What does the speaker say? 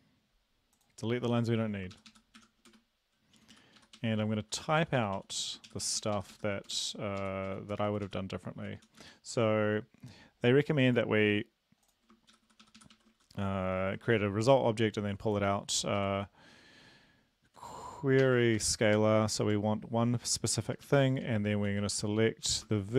Delete the lines we don't need. And I'm going to type out the stuff that that I would have done differently. So they recommend that we create a result object and then pull it out. Query scalar, so we want one specific thing, and then we're going to select the